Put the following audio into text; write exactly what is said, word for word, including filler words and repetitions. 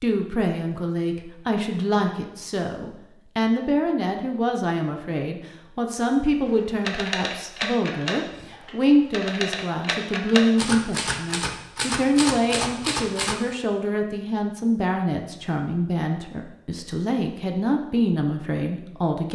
"Do pray, Uncle Lake, I should like it so." And the baronet, who was, I am afraid, what some people would term perhaps vulgar, winked over his glass at the blooming confectioner, who turned away and flickered over her shoulder at the handsome baronet's charming banter. Mister Lake had not been, I'm afraid, altogether